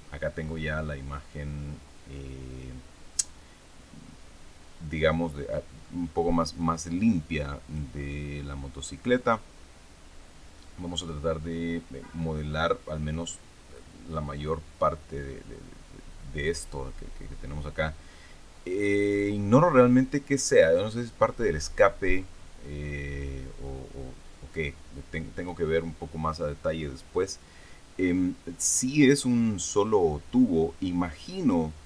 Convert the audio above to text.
Acá tengo ya la imagen, digamos, un poco más limpia de la motocicleta. Vamos a tratar de modelar al menos la mayor parte de esto que tenemos acá. Ignoro realmente qué sea. Yo no sé si es parte del escape o qué. Tengo que ver un poco más a detalle después. Sí es un solo tubo. Imagino